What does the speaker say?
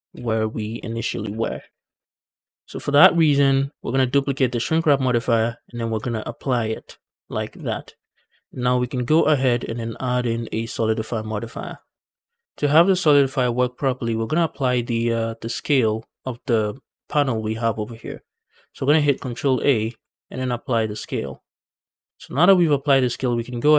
where we initially were. So for that reason, we're going to duplicate the shrink wrap modifier, and then we're going to apply it like that. Now we can go ahead and then add in a solidify modifier. To have the solidify work properly, we're going to apply the scale of the panel we have over here. So we're going to hit Ctrl A and then apply the scale. So now that we've applied the scale, we can go